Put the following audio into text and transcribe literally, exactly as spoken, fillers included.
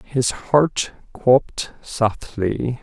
His heart gulped softly.